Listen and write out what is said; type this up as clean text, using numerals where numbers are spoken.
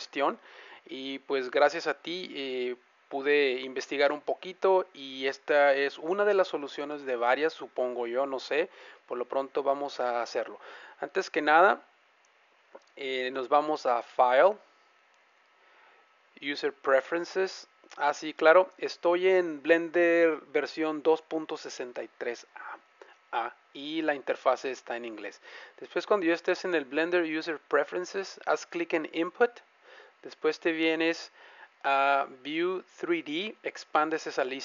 cuestión. Y pues gracias a ti pude investigar un poquito y esta es una de las soluciones de varias, supongo yo, no sé. Por lo pronto vamos a hacerlo. Antes que nada, nos vamos a File, User Preferences. Sí, claro, estoy en Blender versión 2.63a y la interfase está en inglés. Después, cuando ya estés en el Blender User Preferences, haz clic en Input. Después te vienes a View 3D, expandes esa lista.